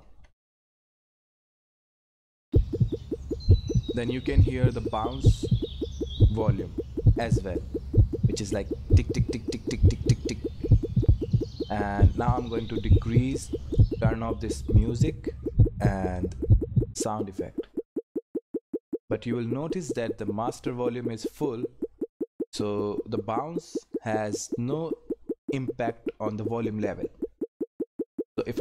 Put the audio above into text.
Then you can hear the bounce volume as well, which is like tick tick tick tick tick tick tick tick. And now I'm going to decrease, turn off this music and sound effect. But you will notice that the master volume is full, so the bounce has no impact on the volume level. So if